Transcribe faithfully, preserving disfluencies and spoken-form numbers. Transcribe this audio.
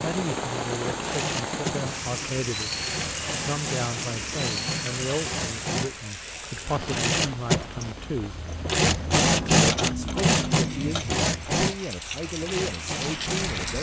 Study from the Second Arcadius, come down by train, and the old things written could possibly he might come too. It's supposed to get the Indian, and a tiger lily, and a snake queen, and a